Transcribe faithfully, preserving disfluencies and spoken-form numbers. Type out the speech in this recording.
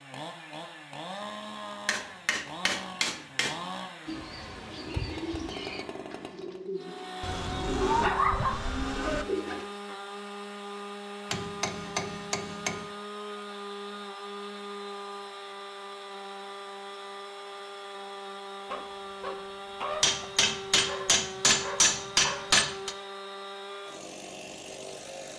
(no speech)